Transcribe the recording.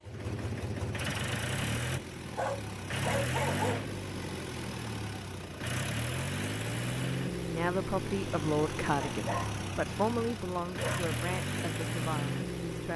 Now the property of Lord Cardigan, but formerly belonged to a branch of the Savile.